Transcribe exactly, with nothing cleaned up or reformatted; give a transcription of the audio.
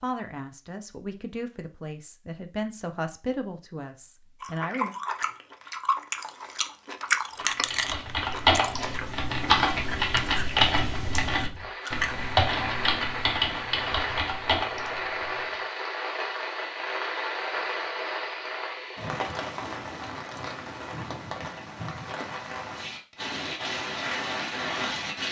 Father asked us what we could do for the place that had been so hospitable to us, and I remember